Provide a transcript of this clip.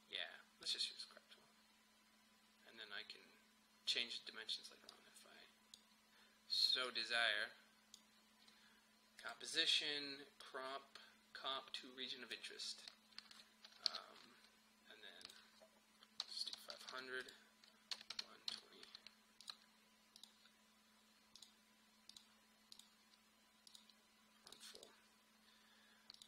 Yeah, let's just use crop tool. And then I can change dimensions later on if I so desire. Composition, crop, comp to region of interest. And then let's do 500, 120. On full.